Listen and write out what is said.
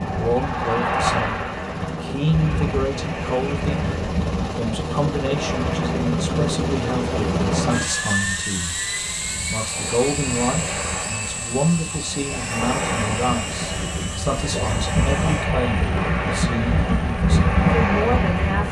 warm-clothed sun, keen, invigorating, cold wind, forms a combination which is inexpressibly healthy and satisfying to you, whilst the golden light and this wonderful scene of mountain and ice satisfies every claim of scenic magnificence. For more than half